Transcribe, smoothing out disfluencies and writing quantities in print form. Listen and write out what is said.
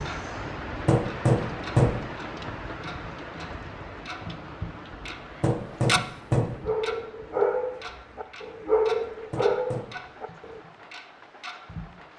(no speech)